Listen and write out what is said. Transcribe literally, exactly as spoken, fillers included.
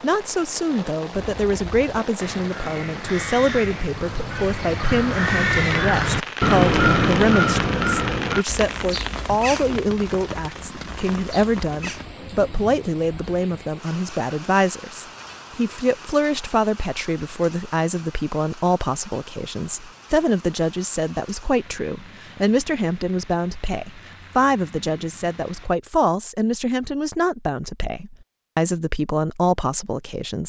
Not so soon, though, but that there was a great opposition in the Parliament to a celebrated paper put forth by Pym and Hampden and the rest, called the Remonstrance, which set forth all the illegal acts that the King had ever done, but politely laid the blame of them on his bad advisers. He flourished Father Petre before the eyes of the people on all possible occasions. Seven of the judges said that was quite true, and Mister Hampden was bound to pay. Five of the judges said that was quite false, and Mister Hampden was not bound to pay. Eyes of the people on all possible occasions.